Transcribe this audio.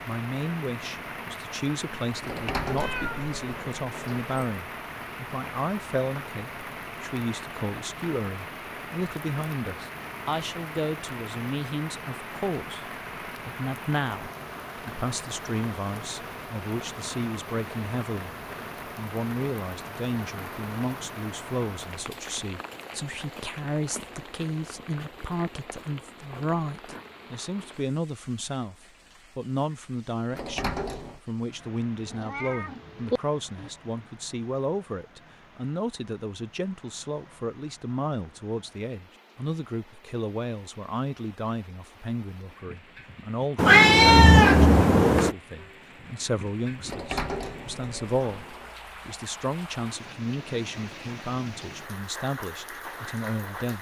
My main wish was to choose a place that would not be easily cut off from the barrier, and my eye fell on a cape, which we used to call the Scuary, a little behind us. I shall go towards the Means, of course, but not now. We passed the stream of ice, over which the sea was breaking heavily, and one realised the danger of being amongst loose floes in such a sea. So she carries the keys in a pocket on the right. There seems to be another from south, but none from the direction from which the wind is now blowing. From the crow's nest one could see well over it, and noted that there was a gentle slope for at least a mile towards the edge. Another group of killer whales were idly diving off the penguin rookery, an old one, and several youngsters. Substance of all was the strong chance of communication with Cape Armitage being established at an early date.